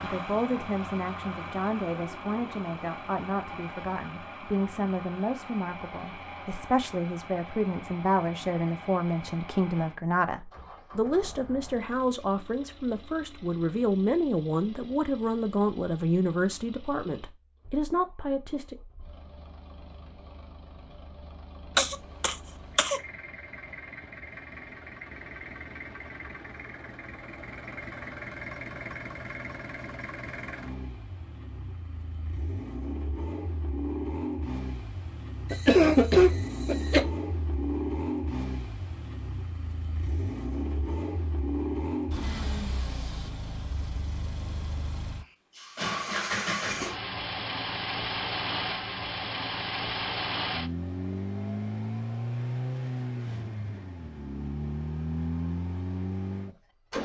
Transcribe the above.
The bold attempts and actions of John Davis wanted Jamaica ought not to be forgotten, being some of the most remarkable, especially his rare prudence and valor showed in the forementioned kingdom of Grenada. The list of Mr. Howe's offerings from the first would reveal many a one that would have run the gauntlet of a university department. It is not pietistic.